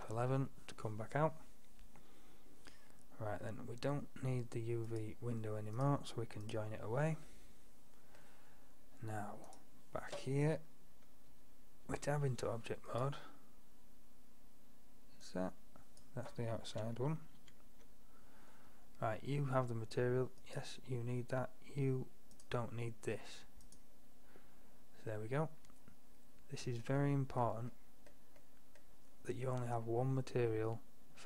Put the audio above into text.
11 to come back out. Right then, we don't need the UV window anymore, so we can join it away. Now, back here, we tab into object mode. Is that's the outside one. Right, you have the material, yes, you need that, you don't need this. So there we go. This is very important that you only have one material